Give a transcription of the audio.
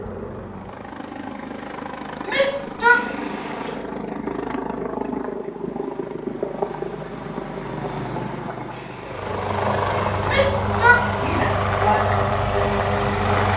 (no speech)